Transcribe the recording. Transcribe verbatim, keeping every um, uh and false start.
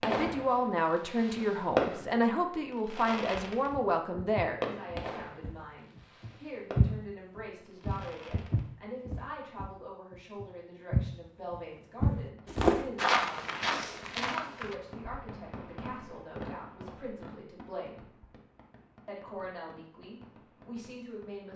I bid you all now return to your homes, and I hope that you will find as warm a welcome there as I have found in mine." Here he turned and embraced his daughter again, and if his eye travelled over her shoulder in the direction of Belvane's garden, it is unconscious, and one for which the architect of the castle, no doubt, was principally to blame. Said Coronel meekly, "We seem to have made